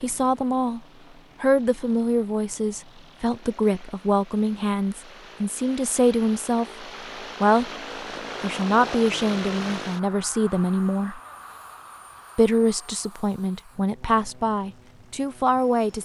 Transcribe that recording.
He saw them all, heard the familiar voices, felt the grip of welcoming hands, and seemed to say to himself, "Well, they shall not be ashamed of me if I never see them any more." Bitterest disappointment when it passed by, too far away to